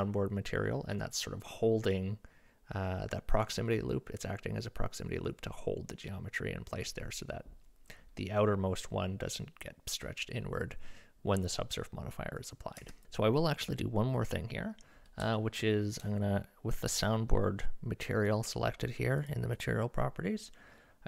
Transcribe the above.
onboard material, and that's sort of holding that proximity loop. It's acting as a proximity loop to hold the geometry in place there so that the outermost one doesn't get stretched inward when the subsurf modifier is applied. So I will actually do one more thing here, which is I'm gonna, with the soundboard material selected here in the material properties,